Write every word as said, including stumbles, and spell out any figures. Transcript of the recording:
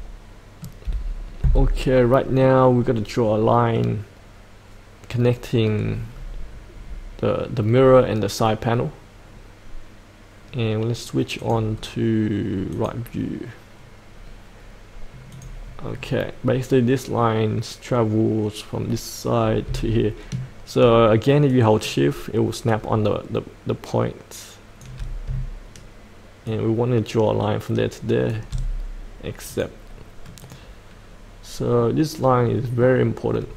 Okay, right now we're going to draw a line connecting the, the mirror and the side panel. And let's switch on to right view. Okay, basically this line travels from this side to here. So again, if you hold shift, it will snap on the, the, the point. And we want to draw a line from there to there, except. So this line is very important.